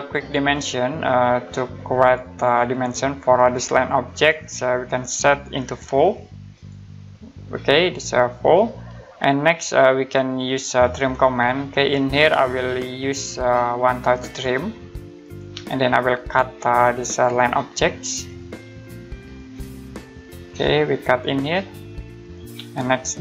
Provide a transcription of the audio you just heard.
quick dimension. To correct dimension for this line object, we can set into full. Okay, this is full. And next we can use trim command. Okay, in here I will use one touch trim, and then I will cut this line objects. Okay, we cut in here, and next